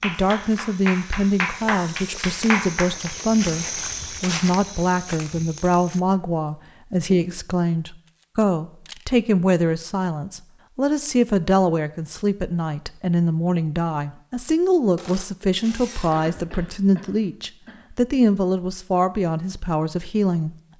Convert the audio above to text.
The darkness of the impending cloud which precedes a burst of thunder was not blacker than the brow of Magua as he exclaimed: "Go, take him where there is silence. Let us see if a Delaware can sleep at night, and in the morning die." A single look was sufficient to apprise the pretended leech that the invalid was far beyond his powers of healing.